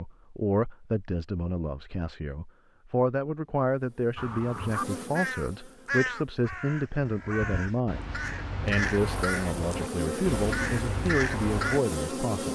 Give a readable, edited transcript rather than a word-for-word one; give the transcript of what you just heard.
or that Desdemona loves Cassio, for that would require that there should be objective falsehoods which subsist independently of any mind, and this, though not logically refutable, is a theory to be avoided if possible.